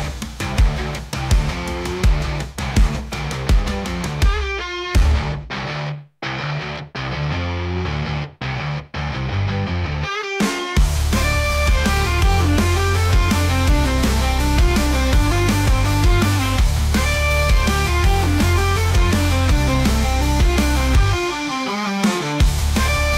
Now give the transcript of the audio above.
(no speech)